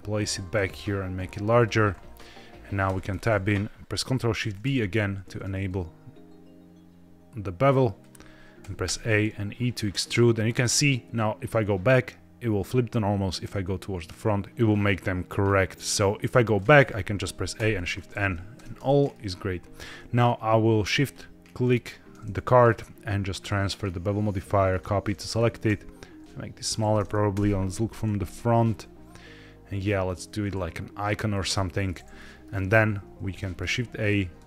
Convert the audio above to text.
place it back here and make it larger. And now we can tab in and press Ctrl-Shift-B again to enable the bevel, and press A and E to extrude. And you can see now if I go back, it will flip the normals. If I go towards the front, it will make them correct. So if I go back, I can just press A and Shift-N, and all is great. Now I will shift-click the card and just transfer the bevel modifier, copy to select it, make this smaller probably. Let's look from the front, and yeah, let's do it like an icon or something. And then we can press Shift-A